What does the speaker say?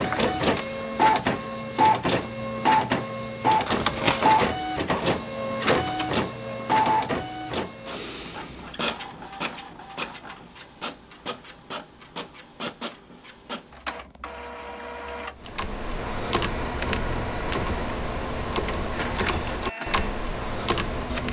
(no speech)